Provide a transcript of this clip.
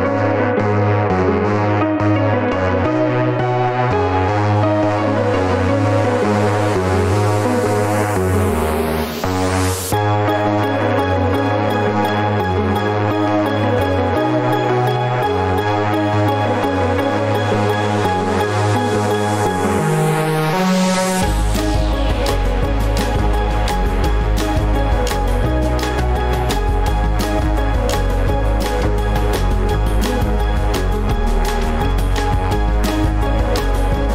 (no speech)